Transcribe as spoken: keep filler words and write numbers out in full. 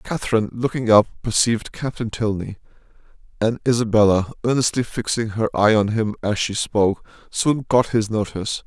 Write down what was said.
Catherine, looking up, perceived Captain Tilney, and Isabella, earnestly fixing her eye on him as she spoke, soon got his notice.